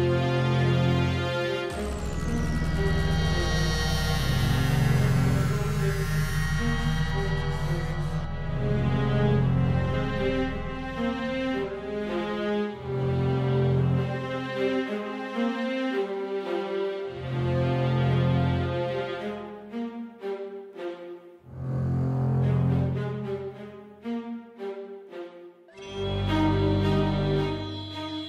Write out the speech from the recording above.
(no speech)